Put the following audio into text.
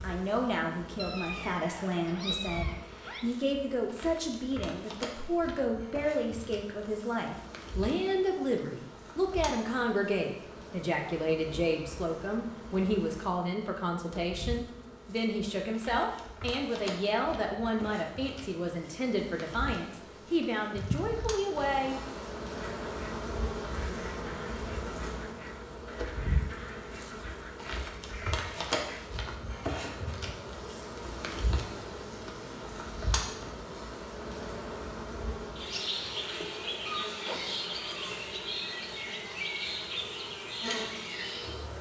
"I know now who killed my fattest lamb," he said. He gave the goat such a beating that the poor goat barely escaped with his life. "Land of liberty! Look at 'em congregate!" ejaculated Jabe Slocum when he was called in for consultation. Then he shook himself, and with a yell that one might have fancied was intended for defiance, he bounded joyfully away.